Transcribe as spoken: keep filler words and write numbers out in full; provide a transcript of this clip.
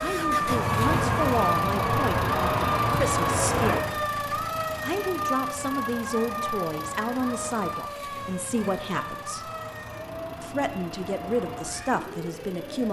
I will prove once for all my point about the Christmas spirit. I will drop some of these old toys out on the sidewalk and see what happens. Threaten to get rid of the stuff that has been accumulating.